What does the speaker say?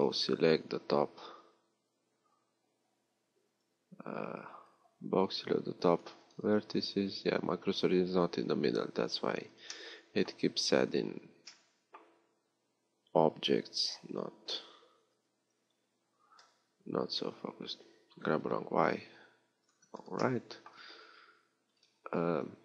So select the top box, select the top vertices. Yeah, my cursor is not in the middle, that's why it keeps adding objects not so focused. Grab rank Y. Alright.